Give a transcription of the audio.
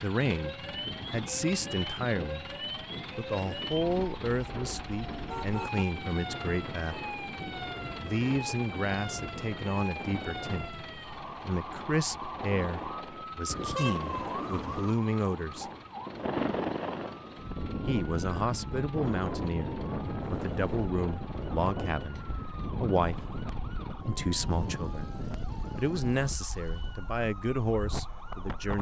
The rain had ceased entirely, but the whole earth was sweet and clean from its great bath. Leaves and grass had taken on a deeper tint, and the crisp air was keen with blooming odors. He was a hospitable mountaineer with a double-room log cabin, a wife, and 2 small children, but it was necessary to buy a good horse for the journey